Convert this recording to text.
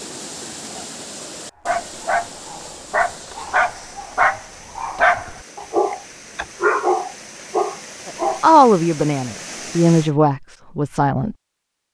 All of your bananas. The image of Wax was silent.